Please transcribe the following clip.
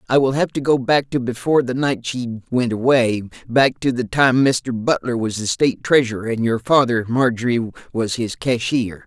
I will have to go back to before the night she went away, back to the time Mr. Butler was the state treasurer and your father, Marjorie, was his cashier.